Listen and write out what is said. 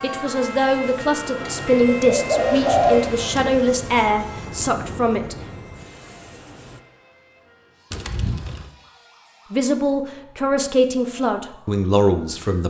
It was as though the clustered spinning discs reached into the shadowless air, sucked from it. Visible, coruscating flood. Laurels from the